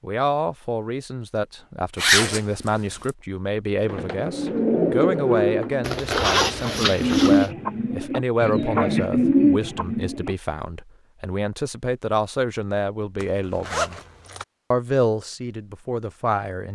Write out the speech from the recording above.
We are, for reasons that, after perusing this manuscript, you may be able to guess, going away again this time to Central Asia, where, if anywhere upon this earth, wisdom is to be found, and we anticipate that our sojourn there will be a long one. Arville, seated before the fire,